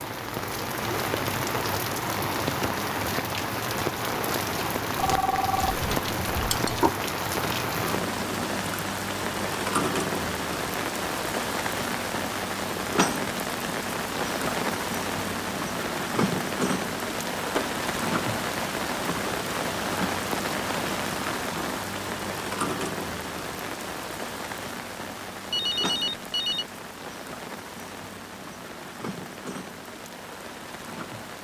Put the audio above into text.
(no speech)